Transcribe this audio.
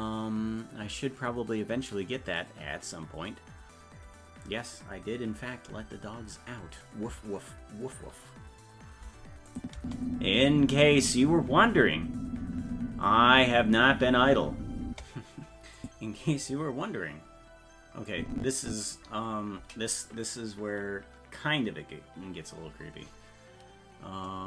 I should probably eventually get that at some point. Yes, I did in fact let the dogs out. Woof, woof, woof, woof. In case you were wondering, I have not been idle. In case you were wondering. Okay, this is this is where kind of it gets a little creepy.